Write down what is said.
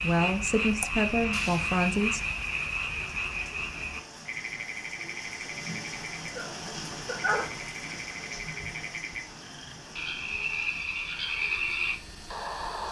"Well," said Mrs. Pepper, while Phronsie's